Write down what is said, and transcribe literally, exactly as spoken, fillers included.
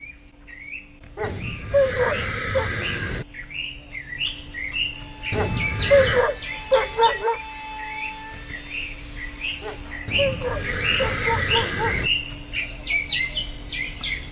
(no speech)